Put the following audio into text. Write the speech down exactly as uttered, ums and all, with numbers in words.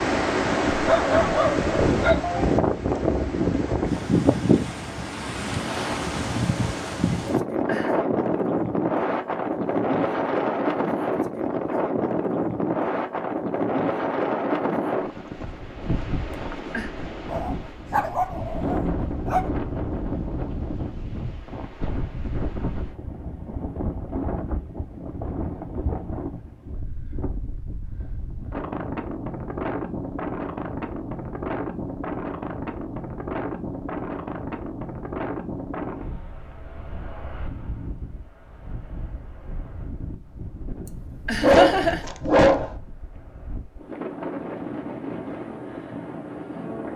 (no speech)